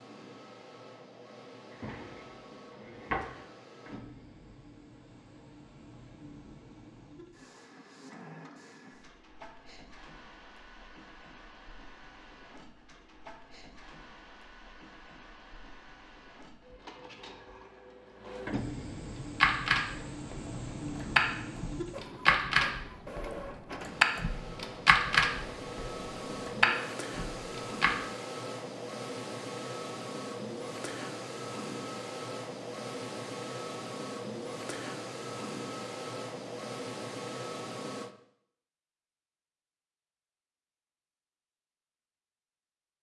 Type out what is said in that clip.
(no speech)